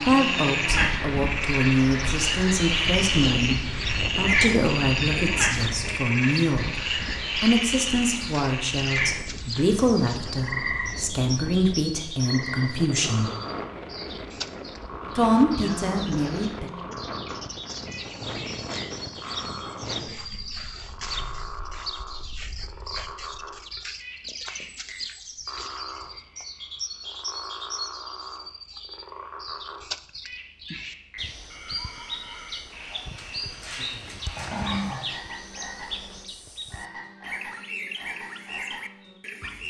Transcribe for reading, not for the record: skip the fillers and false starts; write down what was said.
Five Oaks awoke to a new existence in First Moon after the arrival of its guest from New York. An existence of wild shouts, gleeful laughter, scampering feet, and confusion. Tom, Peter, Mary,